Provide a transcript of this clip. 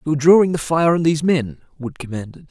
You're drawing the fire on these men, Wood commanded.